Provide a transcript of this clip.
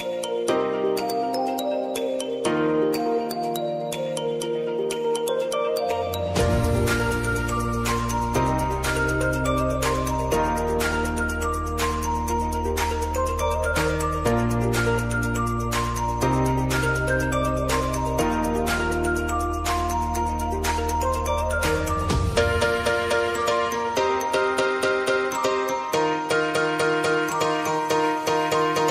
(no speech)